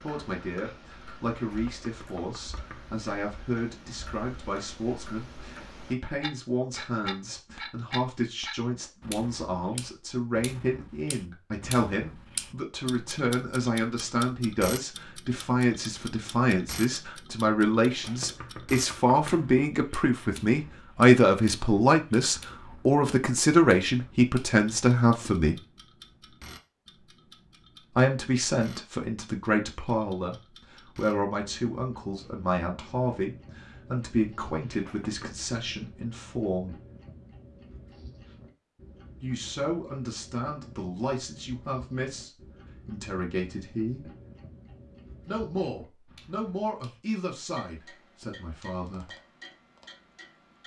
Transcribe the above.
Sport, my dear, like a restiff horse, as I have heard described by sportsmen. He pains one's hands and half disjoints one's arms to rein him in. I tell him that to return, as I understand he does, defiances for defiances to my relations is far from being a proof with me either of his politeness or of the consideration he pretends to have for me. I am to be sent for into the great parlour, where are my two uncles and my Aunt Harvey, and to be acquainted with this concession in form. You so understand the licence you have, miss? Interrogated he. No more of either side, said my father.